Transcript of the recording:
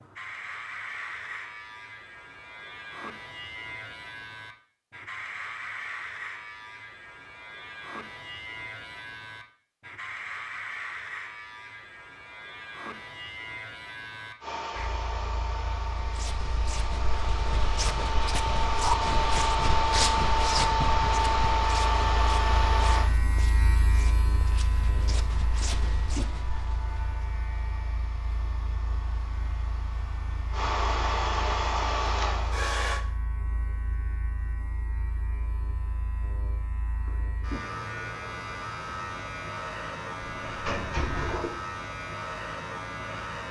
(no speech)